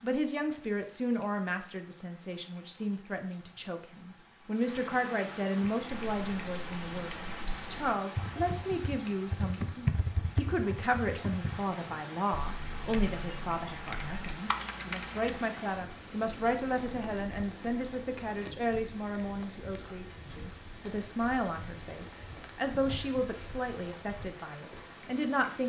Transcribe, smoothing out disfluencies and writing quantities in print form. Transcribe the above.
But his young spirit soon o'ermastered the sensation which seemed threatening to choke him, when Mr. Cartwright said in the most obliging voice in the world, "Charles, let me give you some soup." "He could recover it from his father by law, only that his father has got nothing." "You must write, my Clara, you must write a letter to Helen, and send it with the carriage early to morrow morning to Oakley," with a smile on her face, as though she were but slightly affected by it, and did not think